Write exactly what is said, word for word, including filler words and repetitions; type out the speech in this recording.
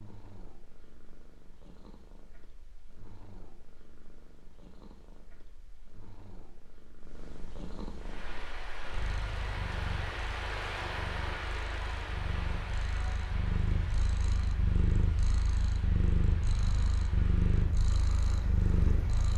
(no speech)